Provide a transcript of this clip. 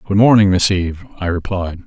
"Good morning, Miss Eve," I replied.